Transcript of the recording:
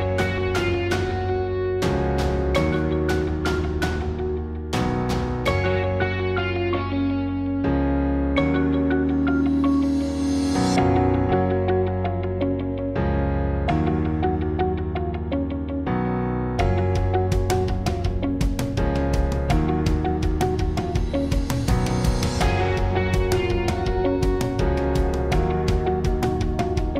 (no speech)